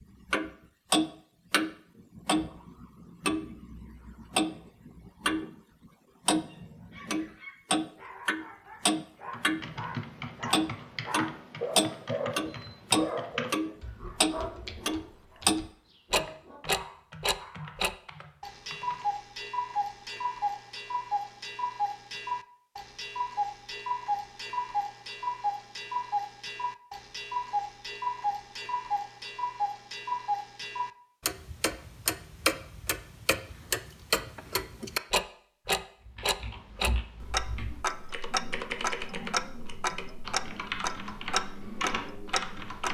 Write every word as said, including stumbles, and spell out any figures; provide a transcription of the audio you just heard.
(no speech)